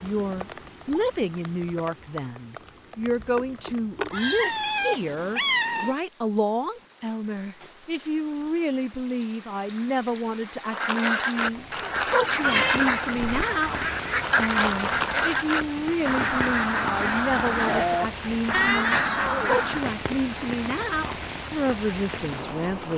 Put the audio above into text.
You're living in New York then. You're going to live here right along? Elmer, if you really believe I never wanted to act mean to you, don't you act mean to me now? Elmer, if you really believe I never wanted to act mean to you, don't you act mean to me now? Her resistance ran through